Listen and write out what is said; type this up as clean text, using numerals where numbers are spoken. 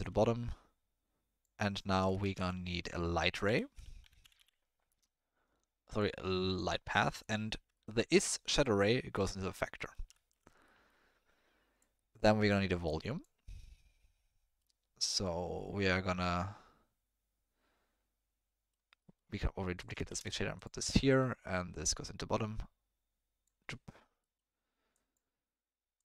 to the bottom. And now we're gonna need a light ray. Sorry, a light path. And the is shadow ray goes into the vector. Then we're gonna need a volume. So we can already duplicate this mix shader and put this here, and this goes into bottom.